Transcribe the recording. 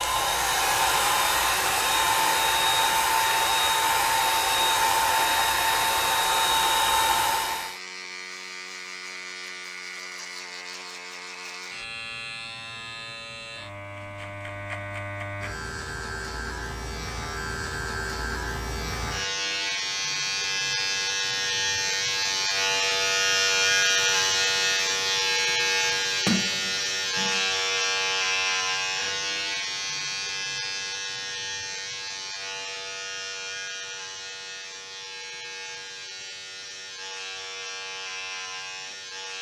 (no speech)